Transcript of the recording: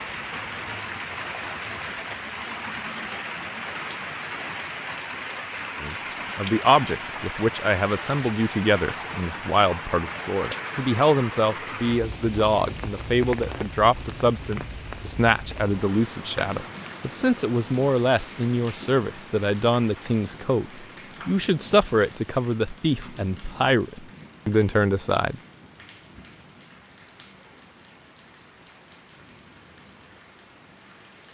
of the object with which I have assembled you together in this wild part of Florida. He beheld himself to be as the dog in the fable that had dropped the substance to snatch at a delusive shadow. But since it was more or less in your service that I donned the king's coat, you should suffer it to cover the thief and pirate. He then turned aside.